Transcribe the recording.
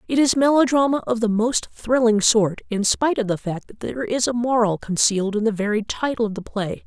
It is melodrama of the most thrilling sort, in spite of the fact that there is a moral concealed in the very title of the play.